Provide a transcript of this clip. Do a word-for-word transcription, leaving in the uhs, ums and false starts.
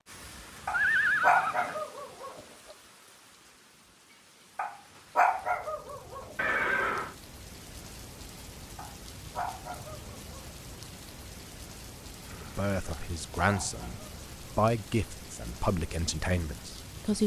Birth of his grandson, buy gifts and public entertainments.